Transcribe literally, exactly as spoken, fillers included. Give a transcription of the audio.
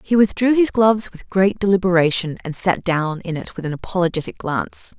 He withdrew his gloves with great deliberation and sat down in it with an apologetic glance.